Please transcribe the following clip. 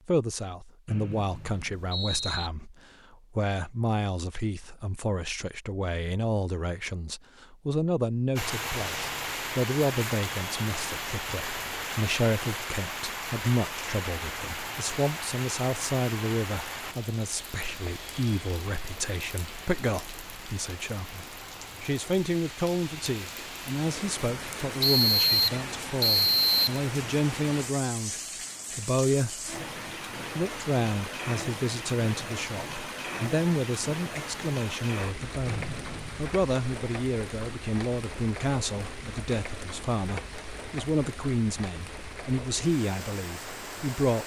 Further south, in the wild country round Westerham, where miles of heath and forest stretched away in all directions, was another noted place where the robber vagrants mustered thickly, and the Sheriff of Kent had much trouble with them. The swamps on the south side of the river had an especially evil reputation. "Quick, girl," he said sharply. "She's fainting with cold and fatigue." And as he spoke, he caught the woman as she was about to fall, and laid her gently on the ground. The bowyer looked round as his visitor entered the shop, and then with a sudden exclamation lowered the bow. Her brother, who but a year ago became Lord of Broome Castle at the death of his father, was one of the Queen's men, and it was he, I believe, who brought